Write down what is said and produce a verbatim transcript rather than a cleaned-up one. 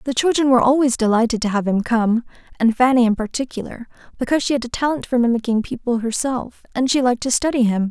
The children were always delighted to have him come, and Fanny in particular, because she had a talent for mimicking people herself, and she liked to study him.